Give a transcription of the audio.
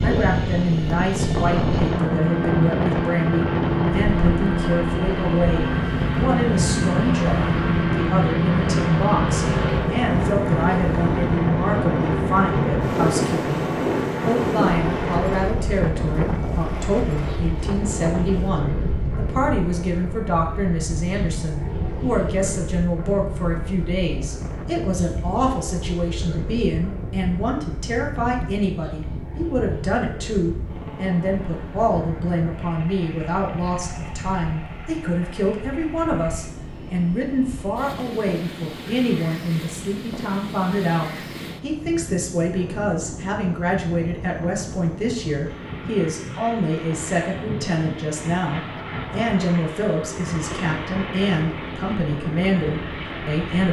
I wrapped them in nice white paper that had been wet with brandy, then put them carefully away, one in a stone jar, the other in a tin box. Anne felt that I had done a remarkably fine bit of housekeeping. Oak Lion, Colorado Territory, October 1871. The party was given for Dr. and Mrs. Anderson, who are guests of General Bourke for a few days. It was an awful situation to be in, and one to terrify anybody. He would have done it too, and then put all the blame upon me without loss of time. They could have killed every one of us, and ridden far away before anyone in the sleepy town found it out. He thinks this way because, having graduated at West Point this year, he is only a second lieutenant just now, and General Phillips is his captain and company commander, and